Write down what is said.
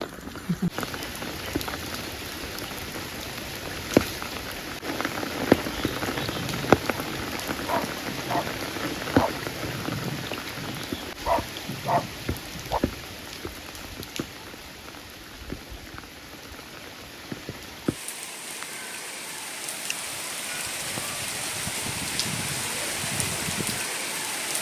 (no speech)